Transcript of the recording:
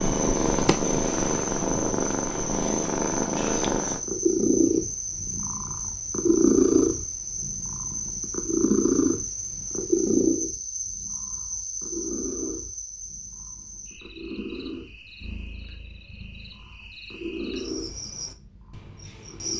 (no speech)